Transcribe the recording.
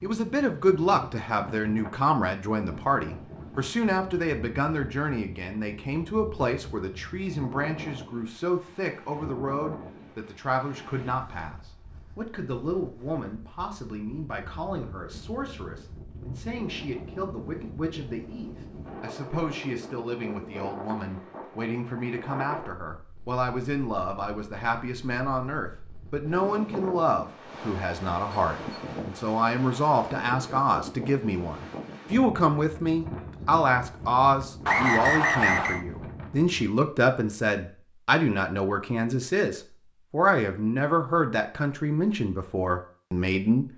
It was a bit of good luck to have their new comrade join the party, for soon after they had begun their journey again, they came to a place where the trees and branches grew so thick over the road that the travelers could not pass. What could the little woman possibly mean by calling her a sorceress and saying she had killed the Wicked Witch of the East? I suppose she is still living with the old woman, waiting for me to come after her. While I was in love, I was the happiest man on earth. But no one can love who has not a heart, and so I am resolved to ask Oz to give me one. If you will come with me, I'll ask Oz to do all he can for you." Then she looked up and said, "I do not know where Kansas is, for I have never heard that country mentioned before. Maiden,